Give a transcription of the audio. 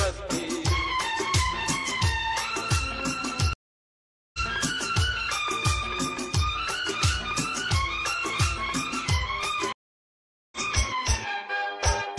(no speech)